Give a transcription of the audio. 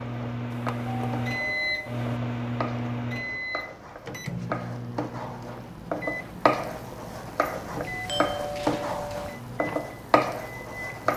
(no speech)